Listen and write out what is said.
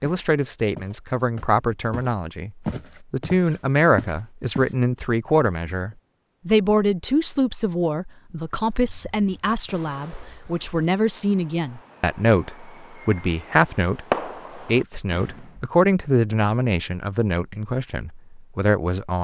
illustrative statements covering proper terminology. The tune America is written in 3/4 measure. They boarded 2 sloops of war, the Compass and the Astrolabe, which were never seen again. That note would be half note, 1/8 note, according to the denomination of the note in question, whether it was on